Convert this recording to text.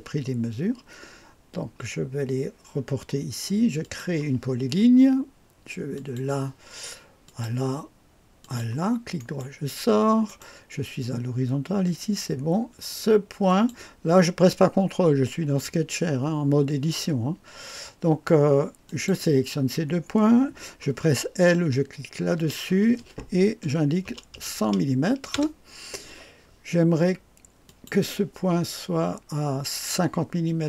pris des mesures. Donc je vais les reporter ici, je crée une polyligne, je vais de là à là à là, clic droit, je sors, je suis à l'horizontale ici, c'est bon. Ce point, là je ne presse pas CTRL, je suis dans Sketchère, en mode édition. Hein. Donc je sélectionne ces deux points, je presse L ou je clique là-dessus et j'indique 100 mm. J'aimerais que ce point soit à 50 mm